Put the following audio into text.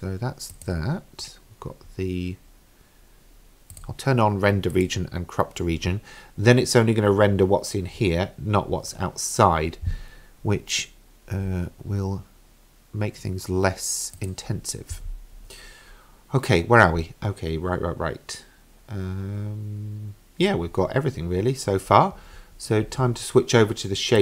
So that's that. We've got the, I'll turn on render region and crop to region. Then it's only going to render what's in here, not what's outside, which will make things less intensive. Okay, where are we? Okay, right. Yeah, we've got everything really so far. So time to switch over to the shape